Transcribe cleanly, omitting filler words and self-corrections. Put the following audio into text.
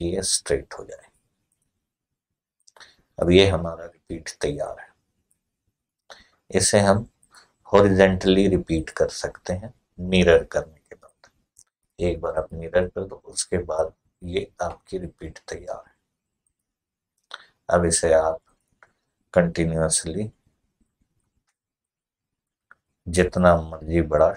ये स्ट्रेट हो जाए। अब ये हमारा रिपीट तैयार है। इसे हम हॉरिजेंटली रिपीट कर सकते हैं मिरर करने के बाद। एक बार आप मिरर कर दो, उसके बाद ये आपकी रिपीट तैयार है। अब इसे आप कंटिन्यूअसली जितना मर्जी बड़ा